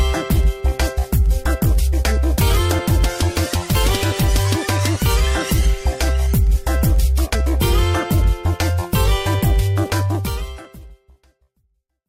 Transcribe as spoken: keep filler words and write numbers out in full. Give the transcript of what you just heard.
(no speech)